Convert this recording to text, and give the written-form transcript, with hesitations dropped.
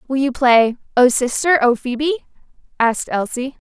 "Will you play 'Oh Sister, Oh Phoebe'?" asked Elsie.